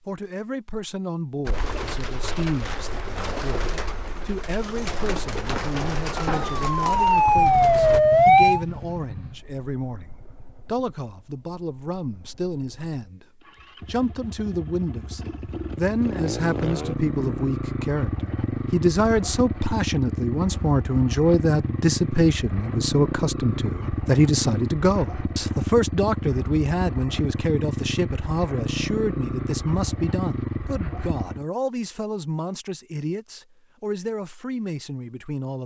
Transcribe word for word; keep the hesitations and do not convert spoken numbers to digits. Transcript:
For to every person on board the several steamers that were on board, to every person with whom he had so much as a nodding acquaintance, he gave an orange every morning. Dólokhov, the bottle of rum still in his hand, jumped onto the window-sill. Then, as happens to people of weak character, he desired so passionately once more to enjoy that dissipation he was so accustomed to that he decided to go. The first doctor that we had when she was carried off the ship at Havre assured me that this must be done. Good God, are all these fellows monstrous idiots? Or is there a freemasonry between all of them?